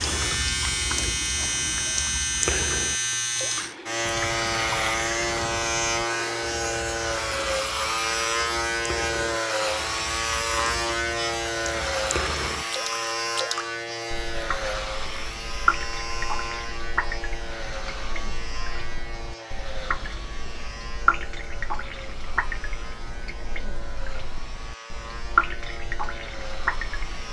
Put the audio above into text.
(no speech)